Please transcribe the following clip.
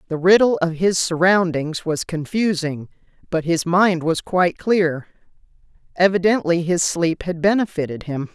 The riddle of his surroundings was confusing, but his mind was quite clear. Evidently, his sleep had benefited him.